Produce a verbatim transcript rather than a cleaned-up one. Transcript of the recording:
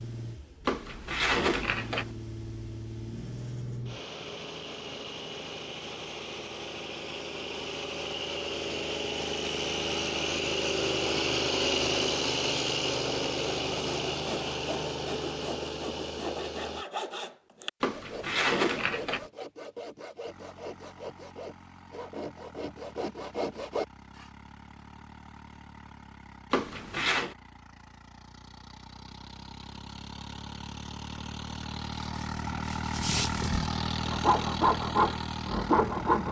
(no speech)